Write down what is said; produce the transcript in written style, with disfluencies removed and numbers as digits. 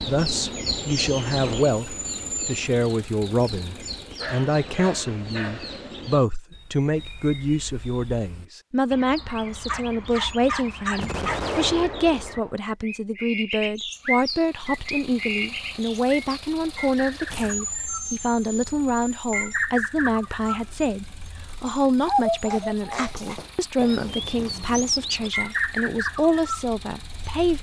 Thus you shall have wealth to share with your Robin, and I counsel you both to make good use of your days. Mother Magpie was sitting on a bush waiting for him, for she had guessed what would happen to the greedy bird. Whitebird hopped in eagerly, and away back in one corner of the cave he found a little round hole, as the magpie had said, a hole not much bigger than an apple, just room of the king's palace of treasure, and it was all of silver, paved